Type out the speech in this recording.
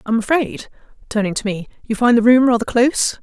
I'm afraid, turning to me, you find the room rather close?